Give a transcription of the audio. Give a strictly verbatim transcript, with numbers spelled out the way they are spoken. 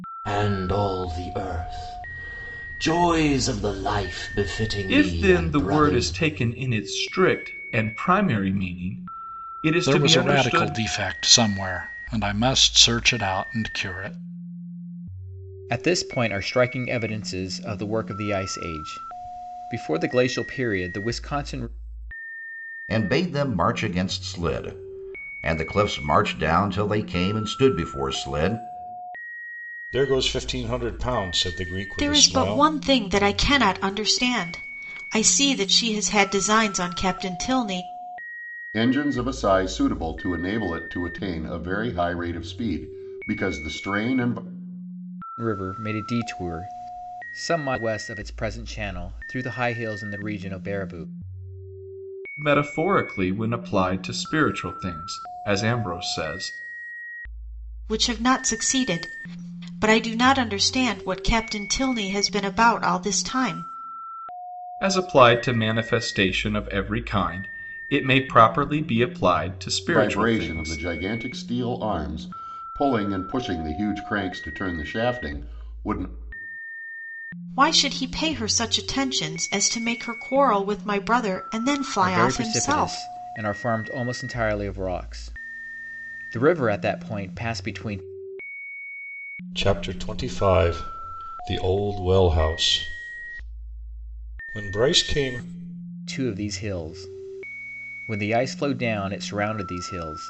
and all the earth. Joys of the life befitting me. If then the word is taken in its strict and primary meaning, it is to be understood. There was a radical defect somewhere, and I must search it out and cure it. At this point are striking evidences of the work of the Ice Age. Before the glacial period, the Wisconsin and bade them march against Slid. And the cliffs marched down till they came and stood before Slid. There goes fifteen hundred pounds, said the Greek with there a smile. There is but one thing that I cannot understand. I see that she has had designs on Captain Tilney. Engines of a size suitable to enable it to attain a very high rate of speed, because the strain and river made a detour some miles west of its present channel through the high hills in the region of Baraboo. Metaphorically when applied to spiritual things, as Ambrose says, which have not succeeded. But I do not understand what Captain Tilney has been about all this time. As applied to manifestation of every kind, it may properly be applied to spiritual vibration things. Of the gigantic steel arms, pulling and pushing the huge cranks to turn the shafting, wouldn't. Why should he pay her such attentions as to make her quarrel with my brother and then fly off himself? And are formed almost entirely of rocks. The river at that point passed between. Chapter twenty-five. The Old Well House. When Bryce came two of these hills. When the ice flowed down, it surrounded these hills.